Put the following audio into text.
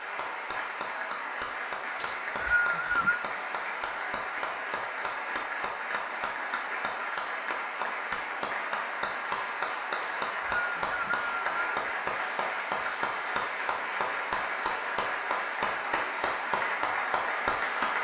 (no speech)